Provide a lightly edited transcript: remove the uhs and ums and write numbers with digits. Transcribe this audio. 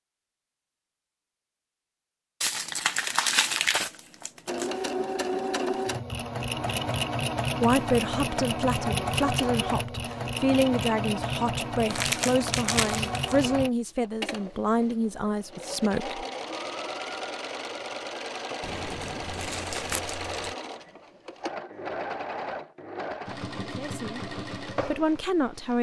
Whitebird hopped and fluttered and hopped, feeling the dragon's hot breath close behind, frizzling his feathers and blinding his eyes with smoke. But one cannot, however,